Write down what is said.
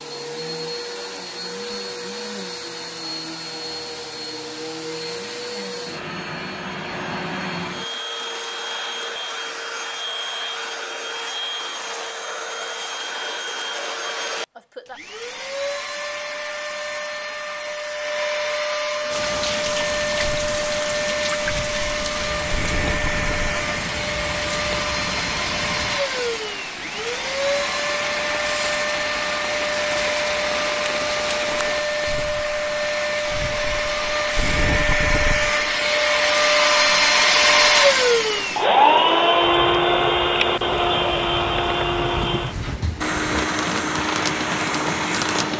I've put that.